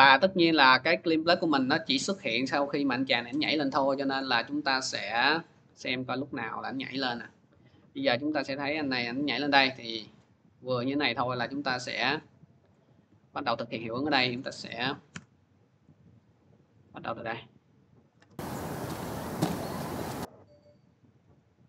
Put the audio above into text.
Và tất nhiên là cái clean plug của mình nó chỉ xuất hiện sau khi mà anh chàng này nhảy lên thôi, cho nên là chúng ta sẽ xem coi lúc nào là anh nhảy lên nè. Bây giờ chúng ta sẽ thấy anh này anh nhảy lên đây, thì vừa như thế này thôi là chúng ta sẽ bắt đầu thực hiện hiệu ứng ở đây. Chúng ta sẽ bắt đầu từ đây.